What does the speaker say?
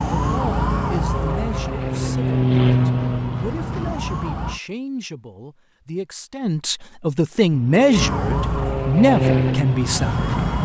What is the measure of civil right? Would, if the measure be changeable, the extent of the thing measured never can be settled.